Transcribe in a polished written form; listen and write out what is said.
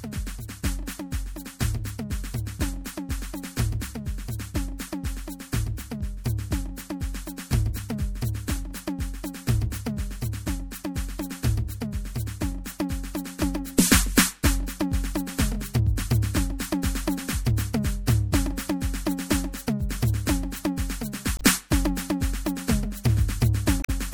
(no speech)